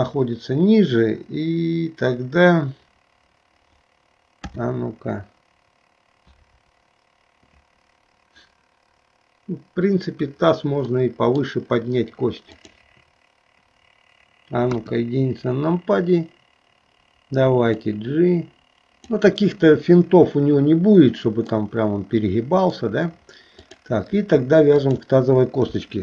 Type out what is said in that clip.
находится ниже, и тогда, а ну-ка, в принципе таз можно и повыше поднять кость. А ну-ка, единица на нампаде, давайте G. Ну, таких-то финтов у него не будет, чтобы там прям он перегибался, да. Так, и тогда вяжем к тазовой косточке.